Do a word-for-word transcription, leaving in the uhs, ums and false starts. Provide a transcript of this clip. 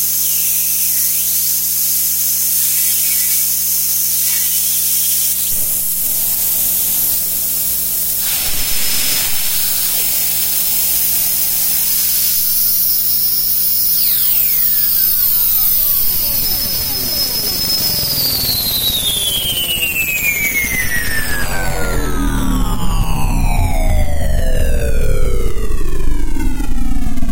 (no speech)